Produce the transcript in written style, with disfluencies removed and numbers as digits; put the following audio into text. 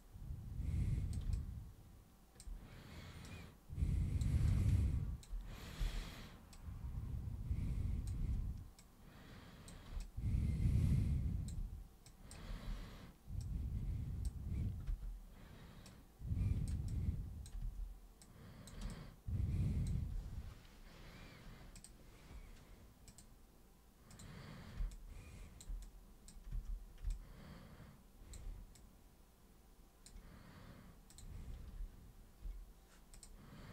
(no speech)